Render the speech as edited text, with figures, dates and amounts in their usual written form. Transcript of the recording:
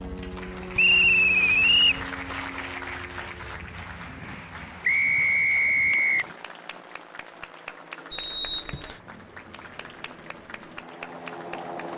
(no speech)